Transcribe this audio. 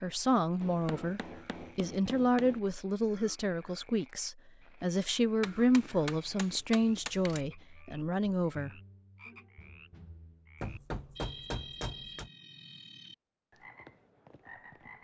Her song, moreover, is interlarded with little hysterical squeaks, as if she were brimful of some strange joy and running over.